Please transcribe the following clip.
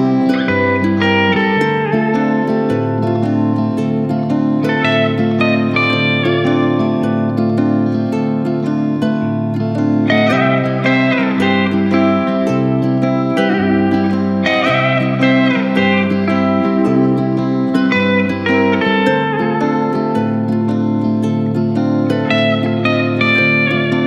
(no speech)